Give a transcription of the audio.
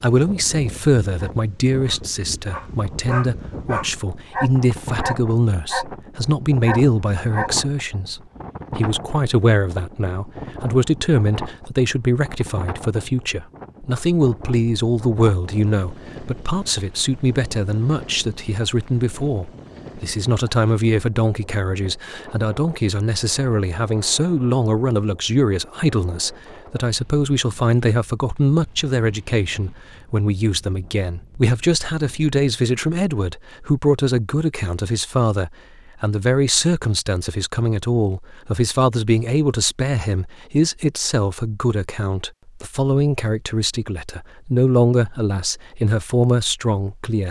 I will only say further that my dearest sister, my tender, watchful, indefatigable nurse, has not been made ill by her exertions. He was quite aware of that now, and was determined that they should be rectified for the future. Nothing will please all the world, you know, but parts of it suit me better than much that he has written before. This is not a time of year for donkey carriages, and our donkeys are necessarily having so long a run of luxurious idleness that I suppose we shall find they have forgotten much of their education when we use them again. We have just had a few days' visit from Edward, who brought us a good account of his father, and the very circumstance of his coming at all, of his father's being able to spare him, is itself a good account. The following characteristic letter, no longer, alas, in her former strong, clear